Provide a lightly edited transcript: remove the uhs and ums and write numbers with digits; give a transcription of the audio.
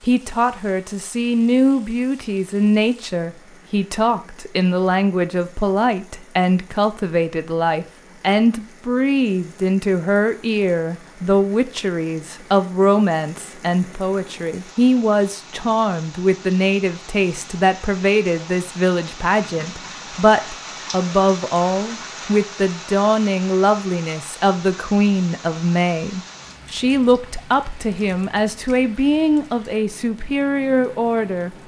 He taught her to see new beauties in nature. He talked in the language of polite and cultivated life, and breathed into her ear the witcheries of romance and poetry. He was charmed with the native taste that pervaded this village pageant, but above all, with the dawning loveliness of the Queen of May. She looked up to him as to a being of a superior order,